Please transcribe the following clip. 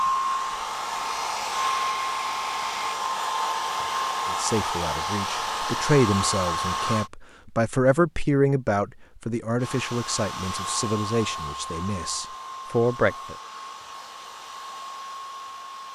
Safely out of reach, betray themselves in camp by forever peering about for the artificial excitements of civilization which they miss. For breakfast.